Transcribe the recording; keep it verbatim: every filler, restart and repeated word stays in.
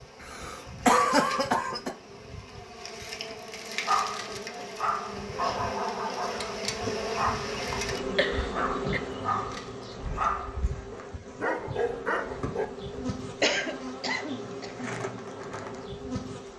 (no speech)